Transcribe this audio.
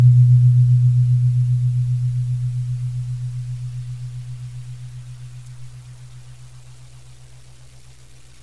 (no speech)